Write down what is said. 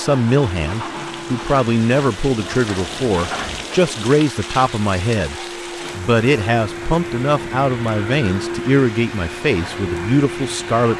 Some millhand, who probably never pulled a trigger before, just grazed the top of my head, but it has pumped enough out of my veins to irrigate my face with a beautiful scarlet